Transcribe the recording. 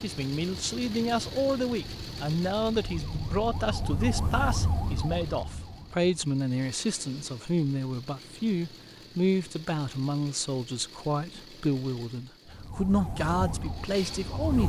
He's been misleading us all the week, and now that he's brought us to this pass, he's made off. Tradesmen and their assistants, of whom there were but few, moved about among the soldiers quite bewildered. Could not guards be placed if only